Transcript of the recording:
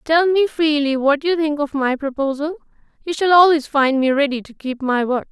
Tell me freely what you think of my proposal. You shall always find me ready to keep my word.